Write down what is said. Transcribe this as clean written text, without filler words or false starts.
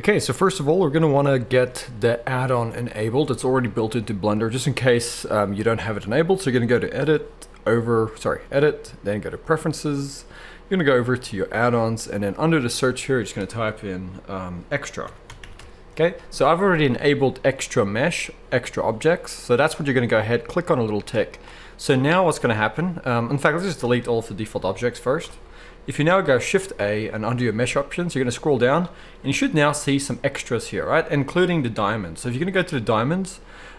Okay, so first of all, we're going to want to get the add-on enabled. It's already built into Blender, just in case you don't have it enabled. So you're going to go to Edit, then go to Preferences. You're going to go over to your add-ons, and then under the search here, you're just going to type in Extra. Okay, so I've already enabled Extra Mesh, Extra Objects. So that's what you're going to go ahead, click on a little tick. So now what's going to happen, in fact, let's just delete all of the default objects first. If you now go Shift A and under your mesh options, you're going to scroll down and you should now see some extras here, right? Including the diamonds. So if you're going to go to the diamonds,